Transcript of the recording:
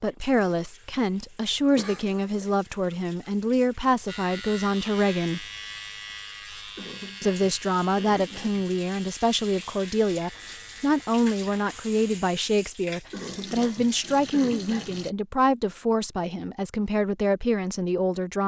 But Perillus, Kent, assures the king of his love toward him, and Lear, pacified, goes on to Regan. Of this drama, that of King Lear, and especially of Cordelia, not only were not created by Shakespeare, but have been strikingly weakened and deprived of force by him as compared with their appearance in the older drama.